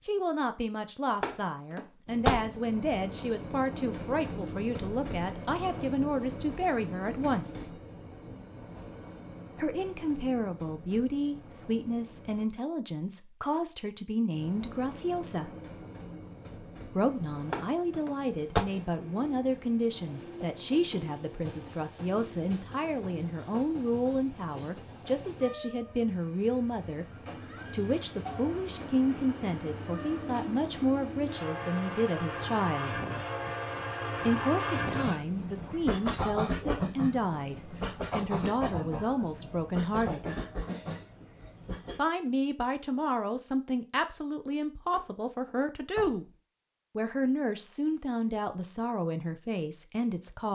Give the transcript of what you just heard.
"She will not be much loss, sire; and as, when dead, she was far too frightful for you to look at, I have given orders to bury her at once." Her incomparable beauty, sweetness, and intelligence caused her to be named Graciosa. Grognon, highly delighted, made but one other condition, that she should have the Princess Graciosa entirely in her own rule and power, just as if she had been her real mother, to which the foolish king consented, for he thought much more of riches than he did of his child. In course of time the queen fell sick and died, and her daughter was almost broken-hearted. "Find me by tomorrow something absolutely impossible for her to do," where her nurse soon found out the sorrow in her face and its cause.